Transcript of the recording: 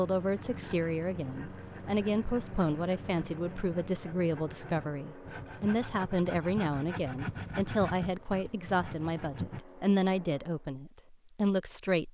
over its exterior again, and again postponed what I fancied would prove a disagreeable discovery; and this happened every now and again, until I had quite exhausted my budget, and then I did open it, and looked straight